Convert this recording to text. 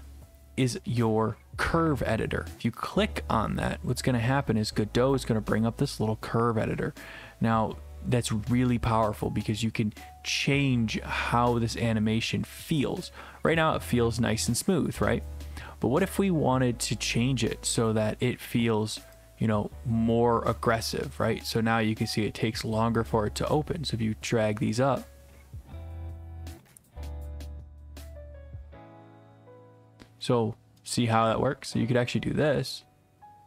is your curve editor. If you click on that, what's going to happen is Godot is going to bring up this little curve editor. Now, that's really powerful because you can change how this animation feels. Right now, it feels nice and smooth, right? But what if we wanted to change it so that it feels, you know, more aggressive, right? So now you can see it takes longer for it to open. So if you drag these up, so see how that works? So you could actually do this